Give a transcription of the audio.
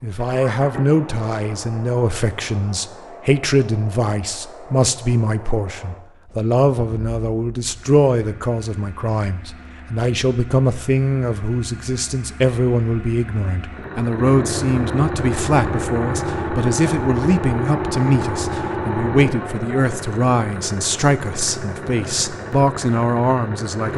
If I have no ties and no affections, hatred and vice must be my portion. The love of another will destroy the cause of my crimes, and I shall become a thing of whose existence everyone will be ignorant. And the road seemed not to be flat before us, but as if it were leaping up to meet us, and we waited for the earth to rise and strike us in the face. Locks in our arms is like